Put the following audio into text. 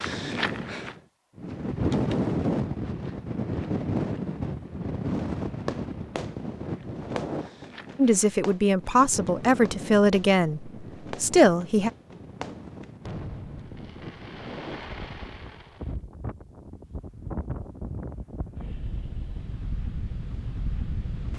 As if it would be impossible ever to fill it again. Still, he had